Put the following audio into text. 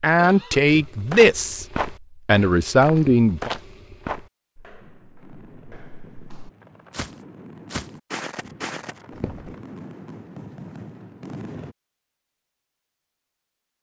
And take this! And a resounding